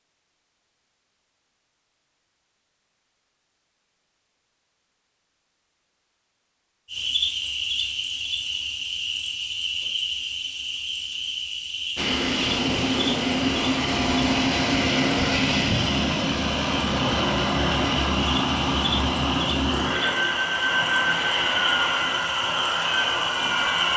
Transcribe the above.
(no speech)